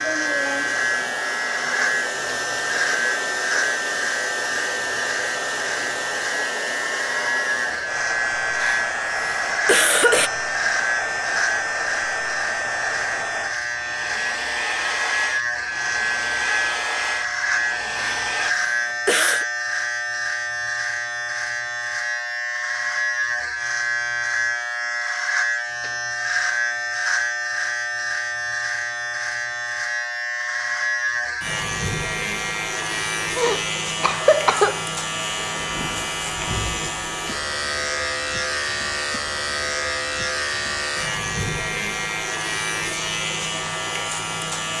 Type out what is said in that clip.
(no speech)